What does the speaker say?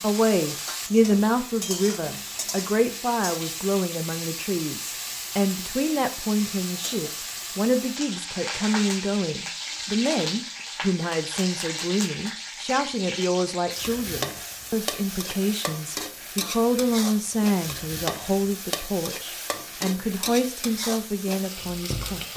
Away, near the mouth of the river, a great fire was glowing among the trees, and between that point and the ship, one of the gigs kept coming and going. The men, whom I had seen so gloomy, shouting at the oars like children, with imprecations, he crawled along the sand till he got hold of the torch, and could hoist himself again upon his plank.